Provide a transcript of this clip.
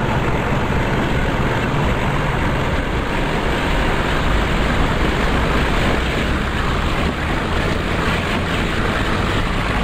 (no speech)